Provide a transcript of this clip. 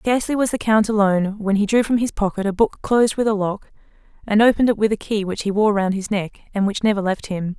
Scarcely was the Count alone when he drew from his pocket a book closed with a lock, and opened it with a key which he wore round his neck, and which never left him.